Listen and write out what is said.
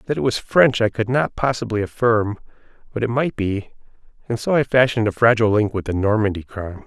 That it was French I could not possibly affirm, but it might be, and so I fashioned a fragile link with the Normandy crown.